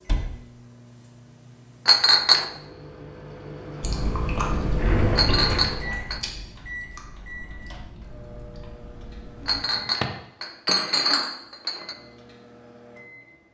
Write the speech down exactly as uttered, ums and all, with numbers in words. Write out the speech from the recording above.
(no speech)